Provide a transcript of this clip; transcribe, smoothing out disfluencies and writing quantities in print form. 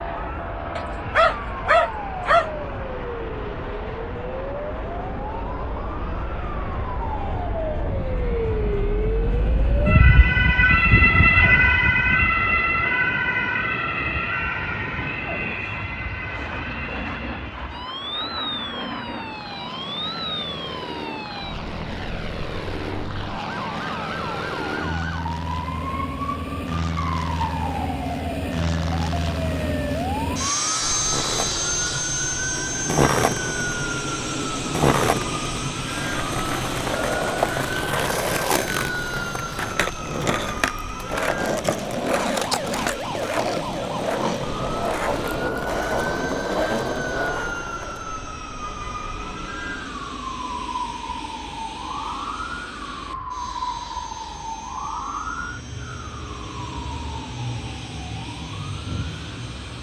(no speech)